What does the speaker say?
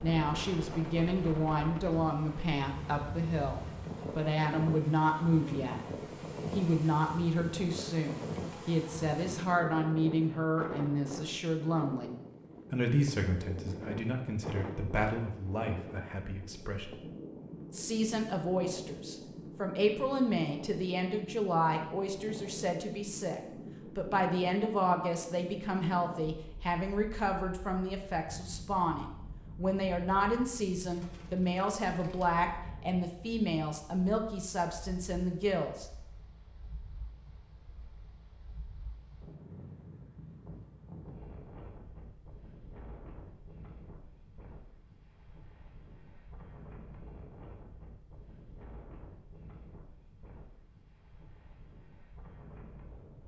Now she was beginning to wind along the path up the hill, but Adam would not move yet. He would not meet her too soon. He had set his heart on meeting her in this assured loneliness. Under these circumstances, I do not consider the battle of life a happy expression. Season of oysters. From April and May to the end of July, oysters are said to be sick, but by the end of August they become healthy, having recovered from the effects of spawning. When they are not in season, the males have a black and the females a milky substance in the gills.